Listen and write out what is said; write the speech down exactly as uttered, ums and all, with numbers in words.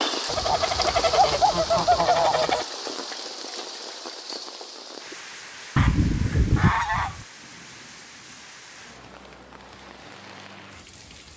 (no speech)